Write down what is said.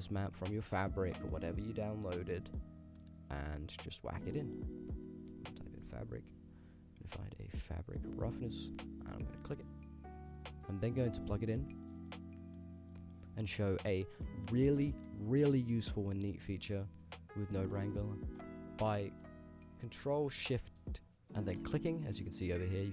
map from your fabric or whatever you downloaded, and just whack it in. Type in fabric, and find a fabric roughness, and I'm going to click it. I'm then going to plug it in and show a really useful and neat feature with Node Wrangler. By Control Shift and then clicking, as you can see over here,